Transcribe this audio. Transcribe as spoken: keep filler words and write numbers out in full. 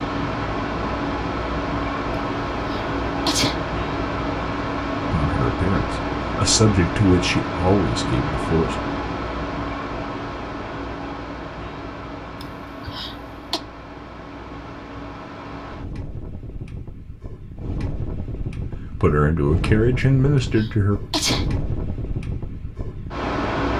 On her appearance, a subject to which she always gave the fullest. Put her into a carriage and ministered to her.